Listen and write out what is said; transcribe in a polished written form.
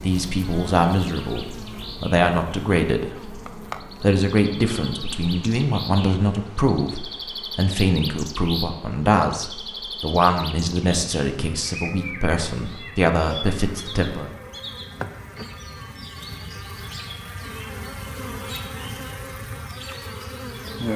These peoples are miserable, but they are not degraded. There is a great difference between doing what one does not approve and feigning to approve what one does. The one is the necessary case of a weak person, the other befits temper.